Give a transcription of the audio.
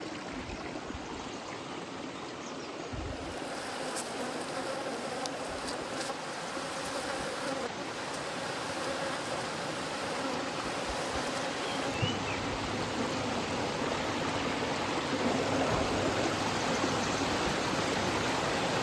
(no speech)